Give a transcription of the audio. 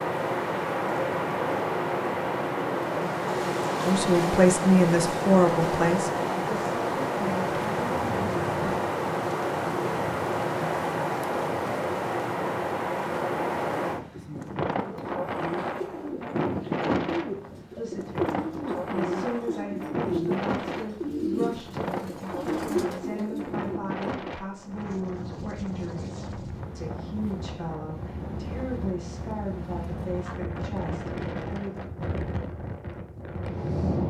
Those who had placed me in this horrible place. Terribly scarred about the face and chest.